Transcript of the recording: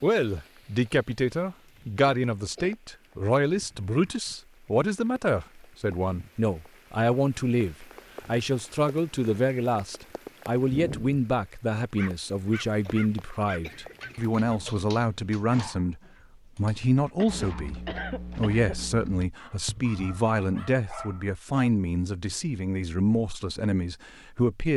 Well, Decapitator, Guardian of the State, Royalist, Brutus, what is the matter? Said one. No, I want to live. I shall struggle to the very last. I will yet win back the happiness of which I've been deprived. Everyone else was allowed to be ransomed. Might he not also be? Oh yes, certainly, a speedy, violent death would be a fine means of deceiving these remorseless enemies who appear